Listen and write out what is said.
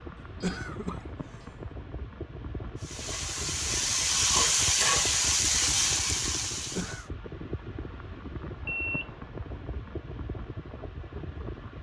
(no speech)